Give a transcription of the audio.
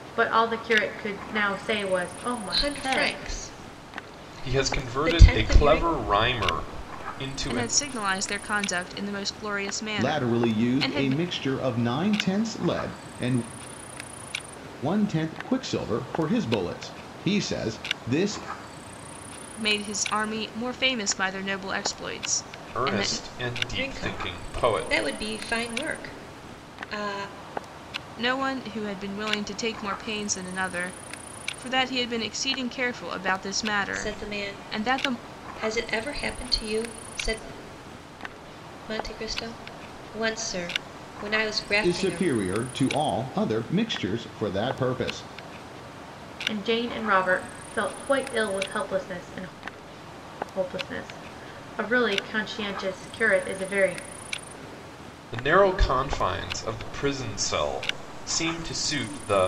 But all the curate could now say was, oh, my 100 francs. He has converted a clever rhymer into and had signalized their conduct in the most glorious manner. Laterally used a mixture of 9/10 lead and 1/10 quicksilver for his bullets. He says this made his army more famous by their noble exploits. Earnest and deep-thinking poet. That would be fine work. No one who had been willing to take more pains than another, for that he had been exceeding careful about this matter. Said the man. And that the... Has it ever happened to you? Said Monte Cristo. Once, sir, when I was grafting... Is superior to all other mixtures for that purpose. And Jane and Robert felt quite ill with helplessness and hopelessness. A really conscientious curate is a very... The narrow confines of the prison cell seemed to suit the